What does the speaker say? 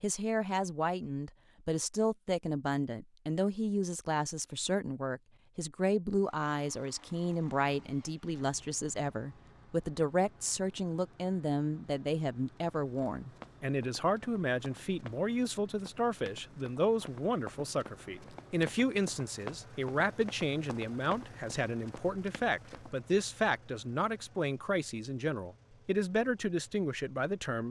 His hair has whitened, but is still thick and abundant, and though he uses glasses for certain work, his gray-blue eyes are as keen and bright and deeply lustrous as ever, with a direct, searching look in them that they have ever worn. And it is hard to imagine feet more useful to the starfish than those wonderful sucker feet. In a few instances, a rapid change in the amount has had an important effect, but this fact does not explain crises in general. It is better to distinguish it by the term